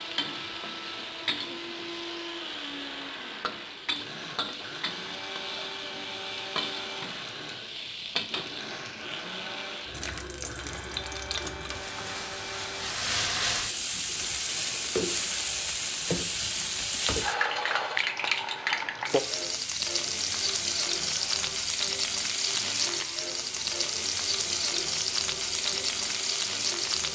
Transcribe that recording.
(no speech)